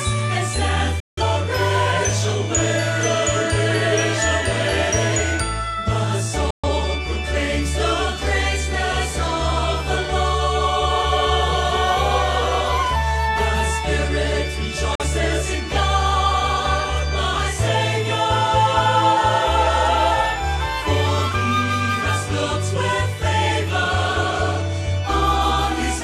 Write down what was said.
(no speech)